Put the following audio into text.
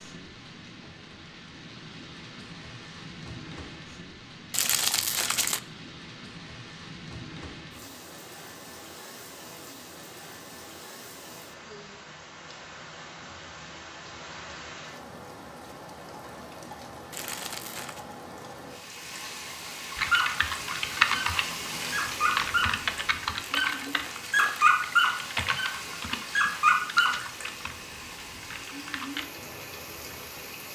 (no speech)